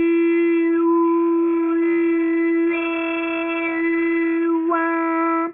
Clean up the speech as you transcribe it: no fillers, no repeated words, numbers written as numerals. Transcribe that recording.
(no speech)